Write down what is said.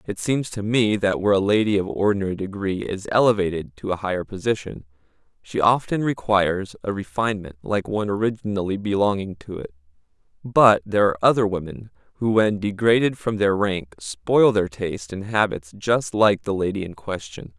It seems to me that where a lady of ordinary degree is elevated to a higher position, she often requires a refinement like one originally belonging to it. But there are other women who, when degraded from their rank, spoil their taste and habits just like the lady in question.